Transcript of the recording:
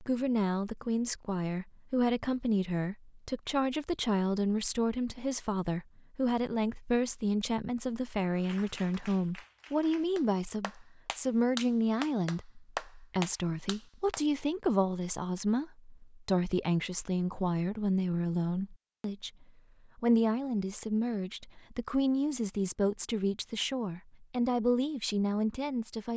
Gouvernail, the queen's squire, who had accompanied her, took charge of the child and restored him to his father, who had at length burst the enchantments of the fairy and returned home. "What do you mean by submerging the island?" asked Dorothy. "What do you think of all this, Ozma?" Dorothy anxiously inquired when they were alone. "When the island is submerged, the queen uses these boats to reach the shore, and I believe she now intends to fight